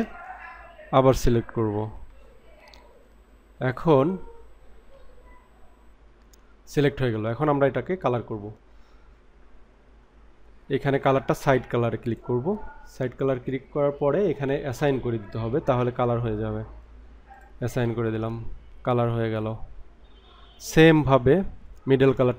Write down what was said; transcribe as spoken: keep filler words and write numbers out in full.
আবার সিলেক্ট করব এখন সিলেক্ট হয়ে গেল এখন আমরা এটাকে কালার করব এখানে কালারটা সাইড কালারে ক্লিক করব সাইড কালার ক্লিক করার পরে এখানে অ্যাসাইন করে দিতে হবে তাহলে কালার হয়ে যাবে অ্যাসাইন করে দিলাম কালার হয়ে গেল সেম ভাবে মিডল কালার